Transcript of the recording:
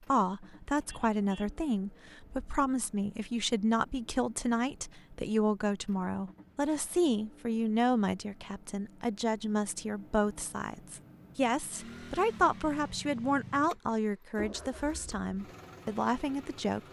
Ah, that's quite another thing. But promise me, if you should not be killed tonight, that you will go tomorrow. Let us see, for you know, my dear captain, a judge must hear both sides. Yes, but I thought perhaps you had worn out all your courage the first time. And laughing at the joke,